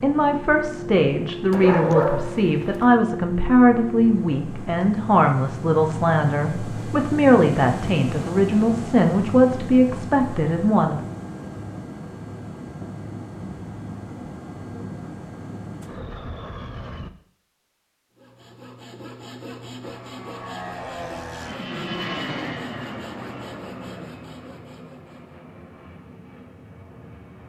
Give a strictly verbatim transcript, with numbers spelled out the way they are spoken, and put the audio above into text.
In my first stage, the reader will perceive that I was a comparatively weak and harmless little slander, with merely that taint of original sin which was to be expected in one.